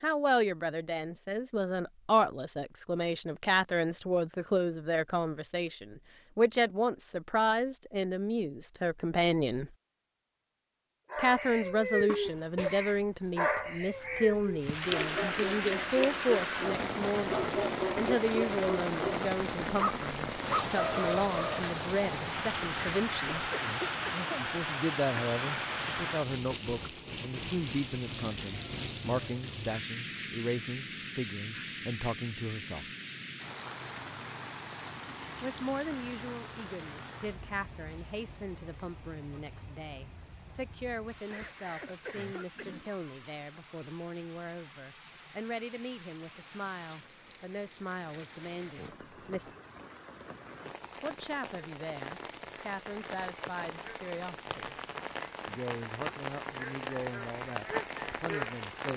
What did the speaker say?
"How well your brother dances," was an artless exclamation of Catherine's towards the close of their conversation, which at once surprised and amused her companion. Catherine's resolution of endeavouring to meet Miss Tilney again continued in full force the next morning, until the usual moment of going to the pumpkin felt some alarm from the dread of a second provincial. Before she did that, however, she took out her notebook and was soon deep in its contents, marking, dashing, erasing, figuring, and talking to herself. With more than usual eagerness did Catherine hasten to the pump room the next day, secure within herself of seeing Mr. Tilney there before the morning were over, and ready to meet him with a smile, but no smile was demanded. "What chap have you there?" Catherine satisfied his curiosity. Joe is heartening up to the Negro and all that. Plenty of men so